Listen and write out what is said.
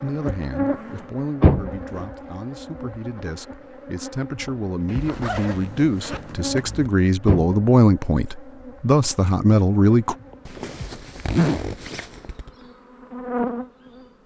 On the other hand, if boiling water be dropped on the superheated disc, its temperature will immediately be reduced to 6 degrees below the boiling point. Thus, the hot metal really cools.